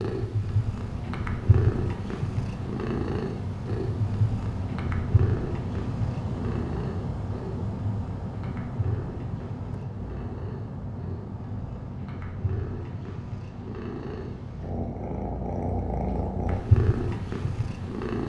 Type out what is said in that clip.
(no speech)